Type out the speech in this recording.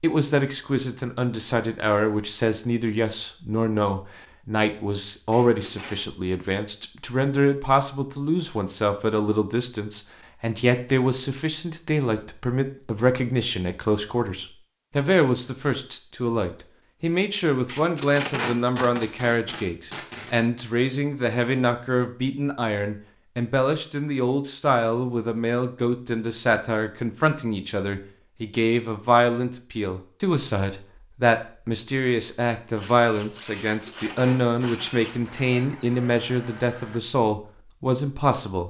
It was that exquisite and undecided hour which says neither yes nor no. Night was already sufficiently advanced to render it possible to lose oneself at a little distance, and yet there was sufficient daylight to permit of recognition at close quarters. Javert was the first to alight. He made sure with one glance of the number on the carriage gate, and, raising the heavy knocker of beaten iron, embellished in the old style with a male goat and a satyr confronting each other, he gave a violent peal. Suicide, that mysterious act of violence against the unknown which may contain in a measure the death of the soul, was impossible.